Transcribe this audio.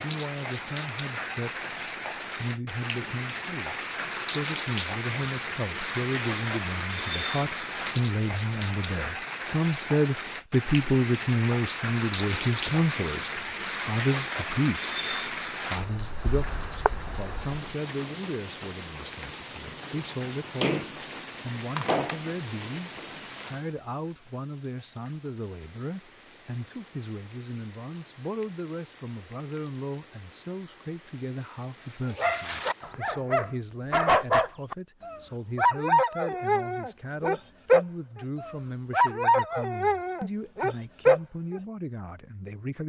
Meanwhile, the sun had set and it had become cool. So the king, with a hermit's coat, carried the wounded man into the hut and laid him on the bed. Some said the people the king most needed were his counselors, others the priests, others the doctors, while some said the warriors were the most necessary. They sold the clothes and 1/2 of their dues, hired out one of their sons as a laborer, and took his wages in advance, borrowed the rest from a brother-in-law, and so scraped together half the purchase. He sold his land at a profit, sold his homestead and all his cattle, and withdrew from membership of the commune. And I camp on your bodyguard, and they recognized